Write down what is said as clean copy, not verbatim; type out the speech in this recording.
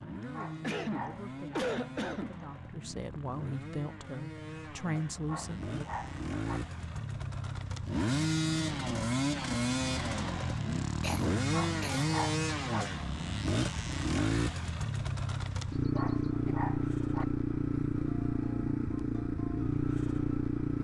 The doctor said while he felt her translucent lip.